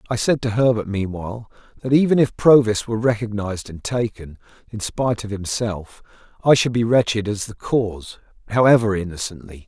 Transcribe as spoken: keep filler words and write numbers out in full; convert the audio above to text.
I said to Herbert, meanwhile, that even if Provis were recognised and taken, in spite of himself, I should be wretched as the cause, however innocently.